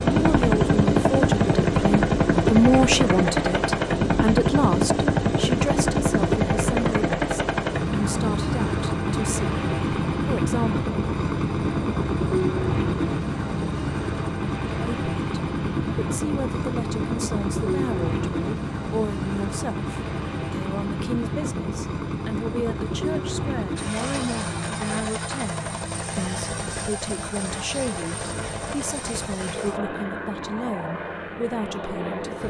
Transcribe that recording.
The more the old woman thought of the dumpling, the more she wanted it, and at last she dressed herself in her Sunday best and started out to see. For example, but see whether the letter concerns the mayor or yourself. They are on the King's business, and will be at the Church Square tomorrow morning at the hour of 10. As they take one to show you, be satisfied with looking at that alone, without appearing to think.